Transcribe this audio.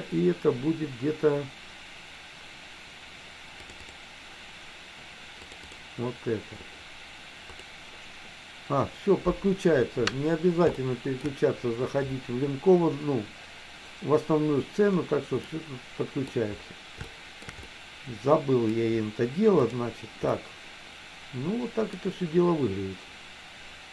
И это будет где-то вот это. Все подключается. Не обязательно переключаться, заходить в линковую, ну, в основную сцену, так что все тут подключается. Забыл я это дело, значит, так. Ну, вот так это все дело выглядит.